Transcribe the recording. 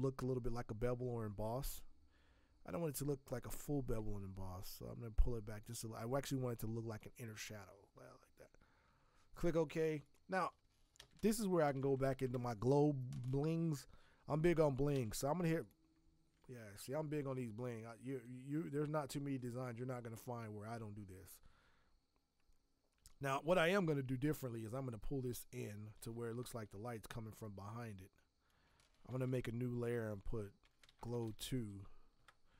look a little bit like a bevel or emboss. I don't want it to look like a full bevel and emboss, so I'm going to pull it back just a little. I actually want it to look like an inner shadow, like that. Click OK. Now, this is where I can go back into my glow blings. I'm big on bling, so I'm going to hit, yeah, see, I'm big on these bling. There's not too many designs you're not going to find where I don't do this. Now, what I am going to do differently is I'm going to pull this in to where it looks like the light's coming from behind it. I'm going to make a new layer and put glow 2.